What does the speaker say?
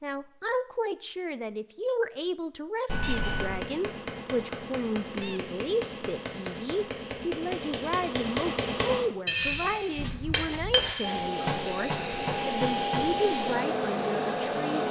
Now, I'm quite sure that if you were able to rescue the dragon, which wouldn't be the least bit easy, he'd let you ride him most anywhere, provided you were nice to him, of course, and then leave you right under a tree